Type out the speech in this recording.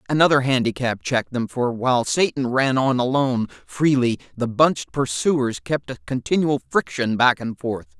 Another handicap checked them, for while Satan ran on alone freely, the bunched pursuers kept a continual friction back and forth.